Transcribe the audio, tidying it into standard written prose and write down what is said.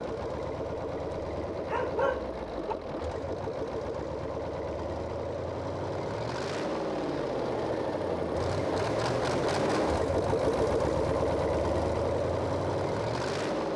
(no speech)